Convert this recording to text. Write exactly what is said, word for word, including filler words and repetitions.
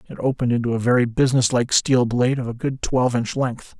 It opened into a very businesslike steel blade of a good twelve inch length.